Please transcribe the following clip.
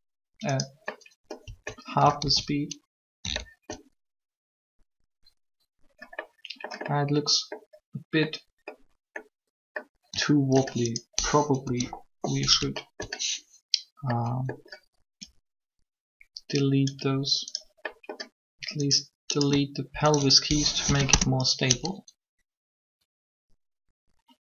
at half the speed. It looks a bit too wobbly. Probably we should delete those. At least delete the pelvis keys to make it more stable.